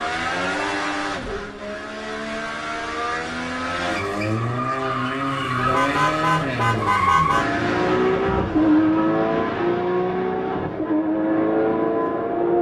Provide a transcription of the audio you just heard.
(no speech)